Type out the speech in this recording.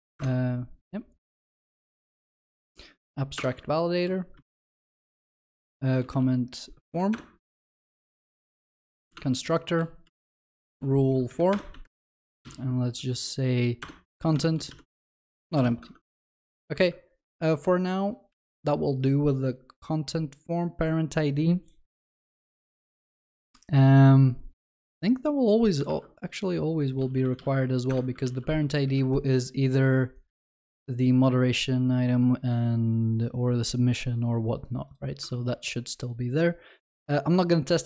Yep. Abstract validator. Comment form. Constructor. Rule for. And let's just say content not empty. Okay. For now, that will do with the content form parent ID. I think that will always will be required as well, because the parent ID is either the moderation item or the submission or whatnot, right? So that should still be there. I'm not going to test